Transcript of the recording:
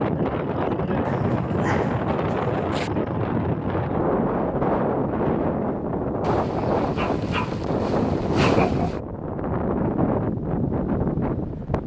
(no speech)